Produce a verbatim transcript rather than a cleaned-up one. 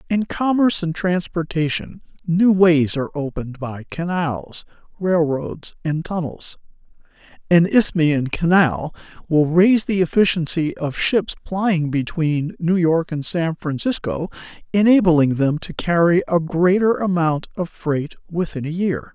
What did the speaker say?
In commerce and transportation, new ways are opened by canals, railroads, and tunnels. An Isthmian canal will raise the efficiency of ships plying between New York and San Francisco, enabling them to carry a greater amount of freight within a year.